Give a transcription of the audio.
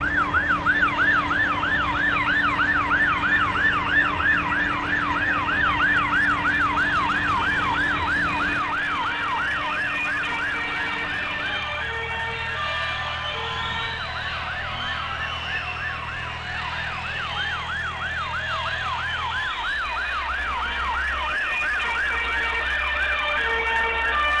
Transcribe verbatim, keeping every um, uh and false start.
(no speech)